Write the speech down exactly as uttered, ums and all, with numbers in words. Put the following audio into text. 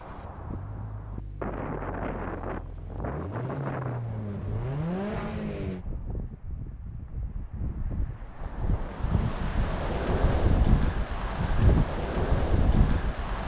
(no speech)